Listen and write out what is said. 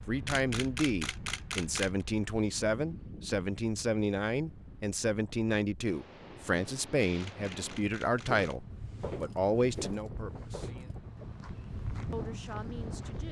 3 times indeed, in 1727, 1779, and 1792. France and Spain have disputed our title, but always to no purpose. Shah means to do.